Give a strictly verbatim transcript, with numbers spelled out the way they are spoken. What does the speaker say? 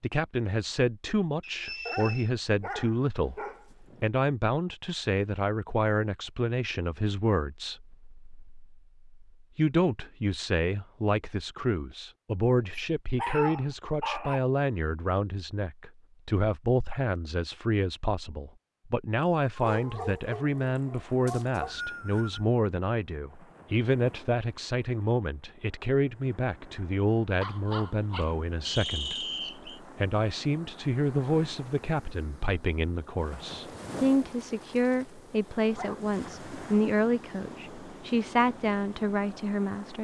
The captain has said too much, or he has said too little, and I am bound to say that I require an explanation of his words. You don't, you say, like this cruise. Aboard ship he carried his crutch by a lanyard round his neck, to have both hands as free as possible. But now I find that every man before the mast knows more than I do. Even at that exciting moment, it carried me back to the old Admiral Benbow in a second, and I seemed to hear the voice of the captain piping in the chorus. Needing to secure a place at once in the early coach, she sat down to write to her master.